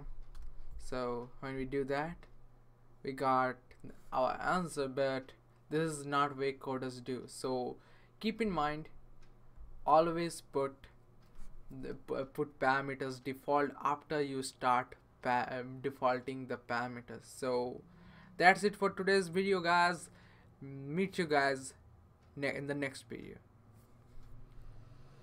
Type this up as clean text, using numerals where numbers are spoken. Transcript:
So when we do that, we got our answer, but this is not way coders do. So keep in mind, always put parameters default after you start defaulting the parameters. So that's it for today's video, guys. Meet you guys in the next video.